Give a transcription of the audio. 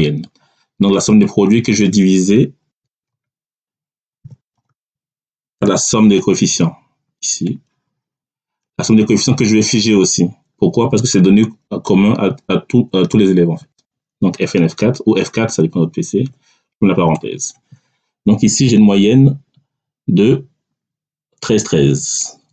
Donc, la somme des produits que je vais diviser par la somme des coefficients. Ici. La somme des coefficients que je vais figer aussi. Pourquoi? Parce que c'est donné commun à tous les élèves, en fait. Donc, Fn, F4, ou F4, ça dépend de votre PC, comme la parenthèse. Donc, ici, j'ai une moyenne de 13,13.